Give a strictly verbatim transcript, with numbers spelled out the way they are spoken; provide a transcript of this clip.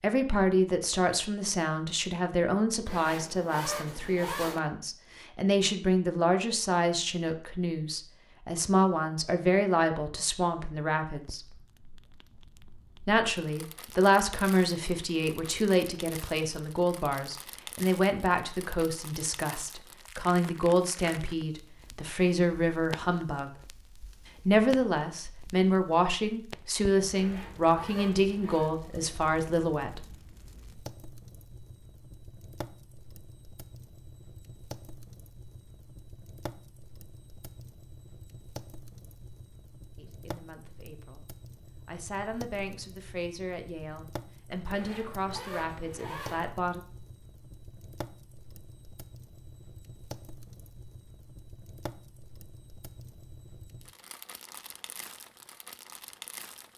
Every party that starts from the Sound should have their own supplies to last them three or four months, and they should bring the largest sized Chinook canoes, as small ones are very liable to swamp in the rapids. Naturally, the last comers of fifty-eight were too late to get a place on the gold bars, and they went back to the coast in disgust, calling the gold stampede the Fraser River humbug. Nevertheless, men were washing, sluicing, rocking, and digging gold as far as Lillooet. In the month of April, I sat on the banks of the Fraser at Yale and punted across the rapids in the flat bottom.